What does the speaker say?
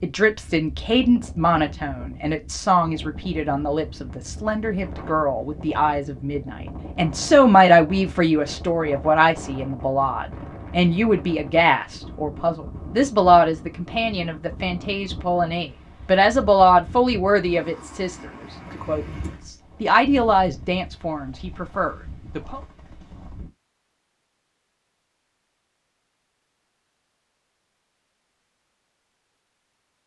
It drips in cadenced monotone, and its song is repeated on the lips of the slender-hipped girl with the eyes of midnight. And so might I weave for you a story of what I see in the ballade, and you would be aghast or puzzled. This ballade is the companion of the Fantaisie Polonaise, but as a ballade fully worthy of its sisters, to quote Yeats. The idealized dance forms he preferred, the polka.